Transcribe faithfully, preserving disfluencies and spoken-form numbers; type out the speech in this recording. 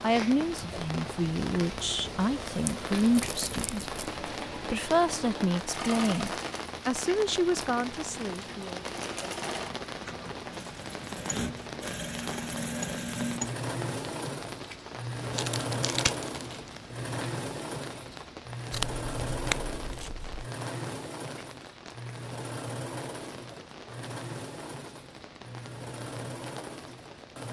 I have news of him for you which I think will interest you. But first let me explain. As soon as she was gone to sleep,